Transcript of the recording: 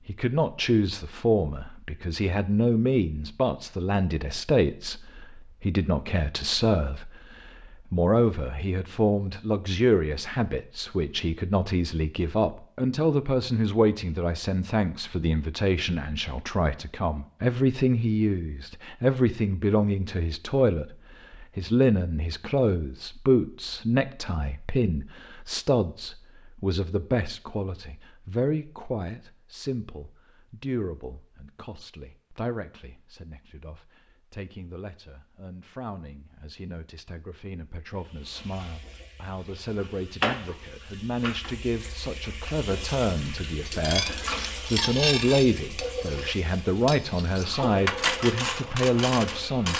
He could not choose the former, because he had no means but the landed estates he did not care to serve. Moreover, he had formed luxurious habits which he could not easily give up. And tell the person who's waiting that I send thanks for the invitation and shall try to come. Everything he used, everything belonging to his toilet, his linen, his clothes, boots, necktie, pin, studs, was of the best quality, very quiet, simple, durable, and costly. "Directly," said Nekhludoff, taking the letter and frowning as he noticed Agrafena Petrovna's smile. How the celebrated advocate had managed to give such a clever turn to the affair that an old lady, though she had the right on her side, would have to pay a large sum